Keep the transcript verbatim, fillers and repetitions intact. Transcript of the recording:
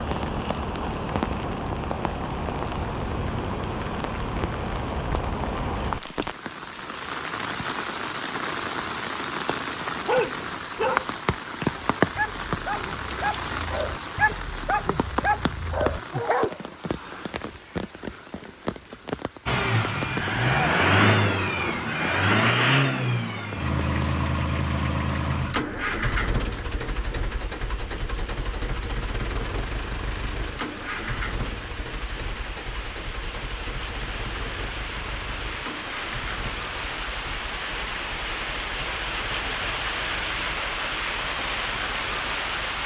(no speech)